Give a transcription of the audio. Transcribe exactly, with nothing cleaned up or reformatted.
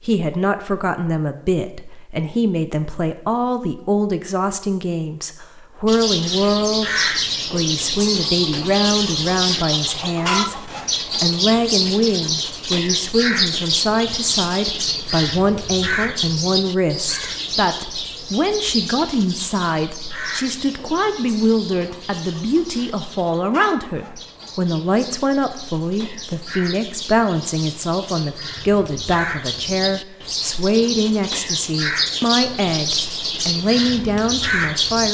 He had not forgotten them a bit, and he made them play all the old exhausting games, whirling whirls, where you swing the baby round and round by his hands, and leg and wing, where you swing him from side to side by one ankle and one wrist. But when she got inside, she stood quite bewildered at the beauty of all around her. When the lights went up fully, the phoenix, balancing itself on the gilded back of a chair, swayed in ecstasy. My egg, and lay me down to my fire.